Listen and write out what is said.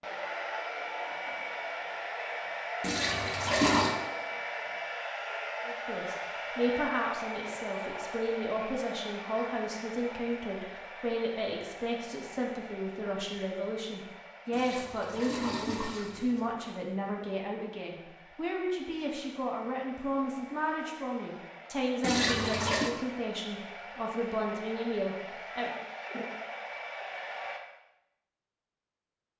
This may perhaps in itself explain the opposition Hull House has encountered when it expressed its sympathy with the Russian Revolution. Yes, but those who go through too much of it never get out again. Where would you be if she got a written promise of marriage from you? Times indeed are such a confession of the blundering Emile.